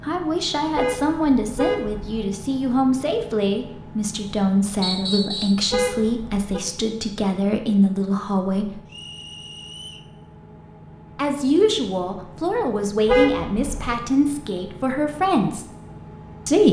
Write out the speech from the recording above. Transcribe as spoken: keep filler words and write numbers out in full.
I wish I had someone to sit with you to see you home safely, Mister Doan said a little anxiously as they stood together in the little hallway. As usual, Flora was waiting at Miss Patton's gate for her friends. See,